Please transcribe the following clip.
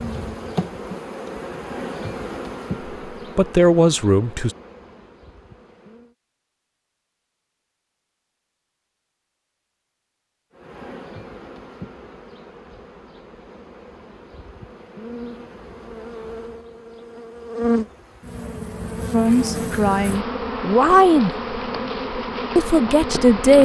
But there was room to Franz crying. Wine! You forget the day